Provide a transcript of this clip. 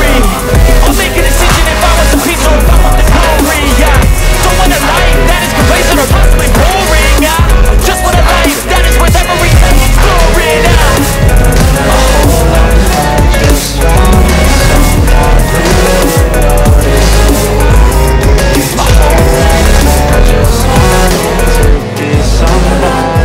I'll make a decision if I want the peace or if I want the glory. Don't want a life that is complacent or possibly boring. Just want a life that is worth everything exploring.